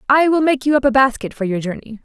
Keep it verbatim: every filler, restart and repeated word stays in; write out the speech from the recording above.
I will make you up a basket for your journey.